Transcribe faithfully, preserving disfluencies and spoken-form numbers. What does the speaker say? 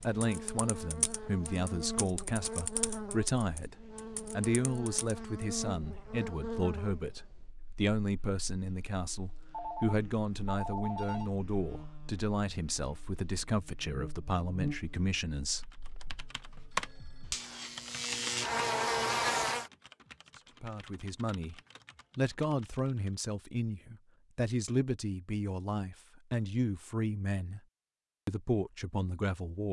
At length one of them, whom the others called Caspar, retired, and the Earl was left with his son, Edward Lord Herbert, the only person in the castle who had gone to neither window nor door to delight himself with the discomfiture of the parliamentary commissioners. Part with his money. Let God throne himself in you, that his liberty be your life, and you free men. To the porch upon the gravel walk.